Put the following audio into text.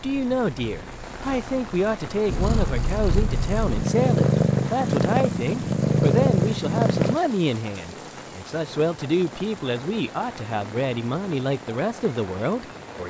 Do you know, dear, I think we ought to take one of our cows into town and sell it. That's what I think, for then we shall have some money in hand. And such well-to-do people as we ought to have ready money like the rest of the world, or